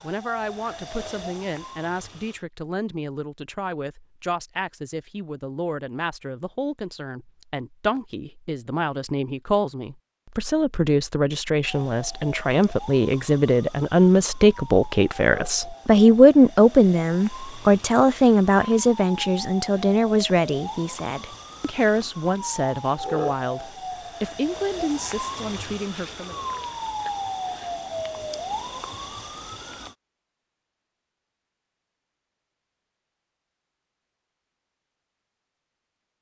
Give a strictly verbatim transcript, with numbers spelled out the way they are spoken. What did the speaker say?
Whenever I want to put something in and ask Dietrich to lend me a little to try with, Jost acts as if he were the lord and master of the whole concern, and Donkey is the mildest name he calls me. Priscilla produced the registration list and triumphantly exhibited an unmistakable Kate Ferris. But he wouldn't open them or tell a thing about his adventures until dinner was ready, he said. Harris once said of Oscar Wilde, "If England insists on treating her criminals..."